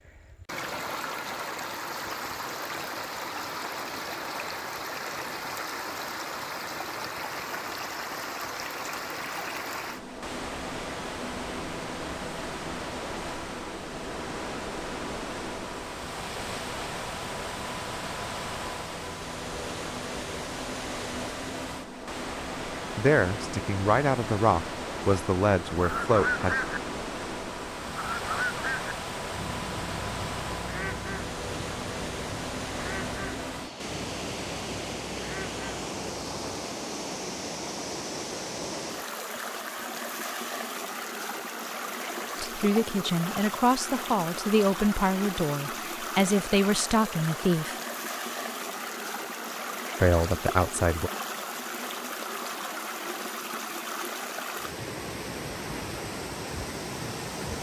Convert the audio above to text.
There, sticking right out of the rock, was the ledge where Float had... through the kitchen and across the hall to the open parlor door, as if they were stalking a thief. Trailed up the outside door.